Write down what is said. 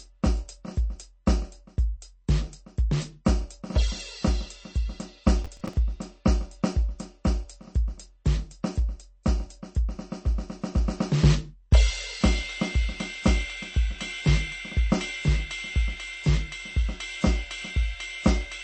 (no speech)